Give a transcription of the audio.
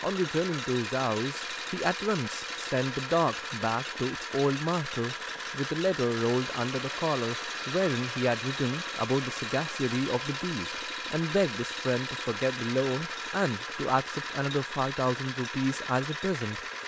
On returning to his house, he at once sent the dog back to its old master with a letter rolled under the collar, wherein he had written about the sagacity of the beast, and begged his friend to forget the loan and to accept another 5,000 rupees as a present.